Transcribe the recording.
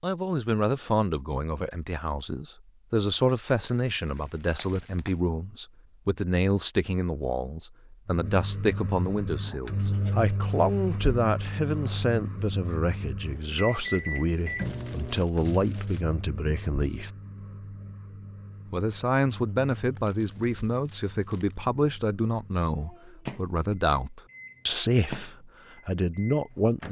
I've always been rather fond of going over empty houses. There's a sort of fascination about the desolate, empty rooms, with the nails sticking in the walls, and the dust thick upon the windowsills. I clung to that heaven-sent bit of wreckage, exhausted and weary, until the light began to break in the ether. Whether science would benefit by these brief notes if they could be published, I do not know, but rather doubt. Safe. I did not want